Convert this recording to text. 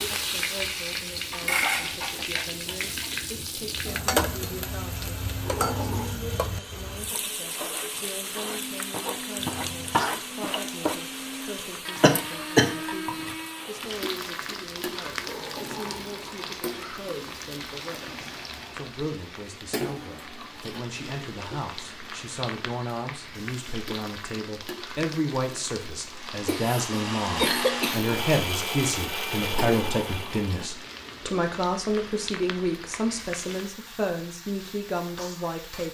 So brilliant was the snow girl that when she entered the house, she saw the doorknobs, the newspaper on the table, every white surface as dazzling mauve, and her head was dizzy in the pyrotechnic dimness. To my class on the preceding week, some specimens of ferns neatly gummed on white paper